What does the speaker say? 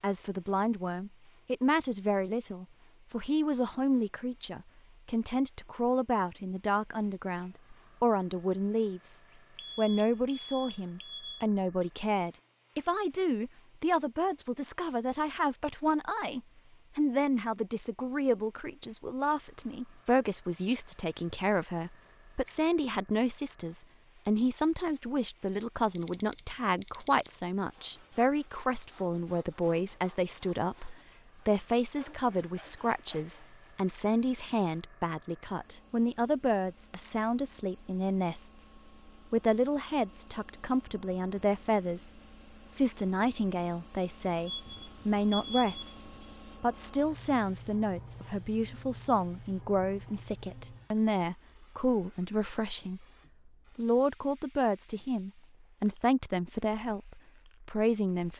As for the blind worm, it mattered very little, for he was a homely creature, content to crawl about in the dark underground or under wooden leaves, where nobody saw him and nobody cared. "If I do, the other birds will discover that I have but one eye, and then how the disagreeable creatures will laugh at me." Fergus was used to taking care of her, but Sandy had no sisters, and he sometimes wished the little cousin would not tag quite so much. Very crestfallen were the boys as they stood up, their faces covered with scratches, and Sandy's hand badly cut. When the other birds are sound asleep in their nests, with their little heads tucked comfortably under their feathers, Sister Nightingale, they say, may not rest, but still sounds the notes of her beautiful song in grove and thicket. And there, cool and refreshing, the Lord called the birds to him and thanked them for their help, praising them for